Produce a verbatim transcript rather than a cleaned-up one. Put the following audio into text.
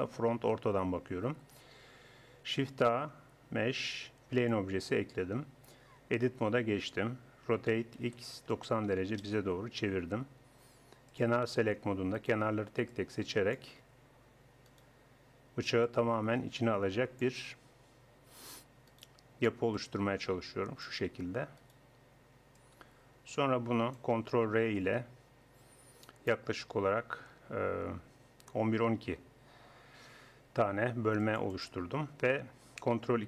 Front ortadan bakıyorum. Shift A, Mesh, Plane objesi ekledim. Edit moda geçtim. Rotate X doksan derece bize doğru çevirdim. Kenar Select modunda kenarları tek tek seçerek bıçağı tamamen içine alacak bir yapı oluşturmaya çalışıyorum. Şu şekilde. Sonra bunu Ctrl R ile yaklaşık olarak on bir on iki tane bölme oluşturdum ve Ctrl